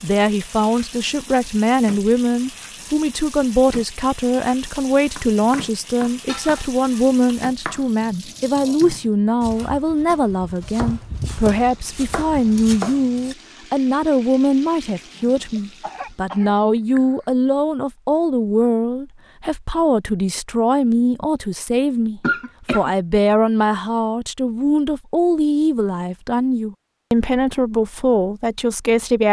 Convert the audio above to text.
There he found the shipwrecked men and women, whom he took on board his cutter and conveyed to Launceston, except one woman and 2 men. If I lose you now, I will never love again. Perhaps before I knew you, another woman might have cured me. But now you, alone of all the world, have power to destroy me or to save me. For I bear on my heart the wound of all the evil I have done you. Impenetrable foe, that you'll scarcely be